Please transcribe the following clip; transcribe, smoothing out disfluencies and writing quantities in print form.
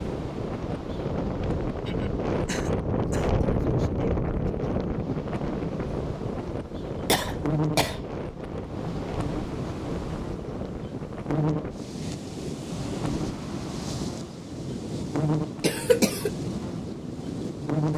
(no speech)